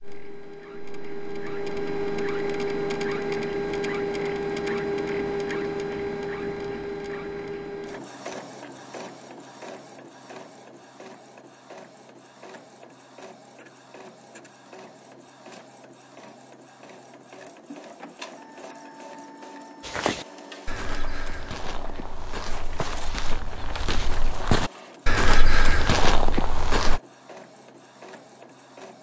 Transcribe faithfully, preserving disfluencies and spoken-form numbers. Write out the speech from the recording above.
(no speech)